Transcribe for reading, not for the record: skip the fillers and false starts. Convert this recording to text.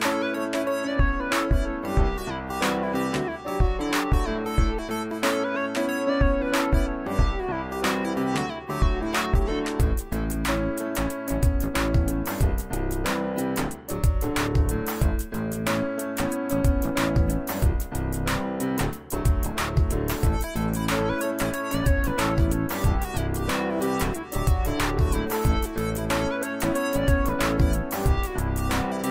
(no speech)